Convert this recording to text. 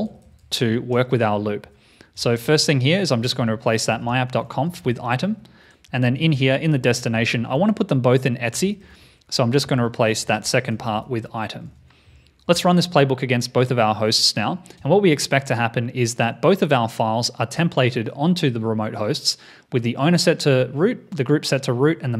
to work with our loop. So first thing here is I'm just going to replace that myapp.conf with item. And then in here, in the destination, I want to put them both in Etsy. So I'm just going to replace that second part with item. Let's run this playbook against both of our hosts now. And what we expect to happen is that both of our files are templated onto the remote hosts with the owner set to root, the group set to root, and the